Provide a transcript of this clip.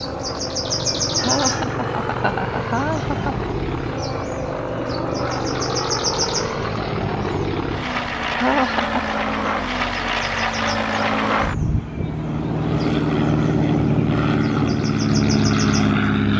(no speech)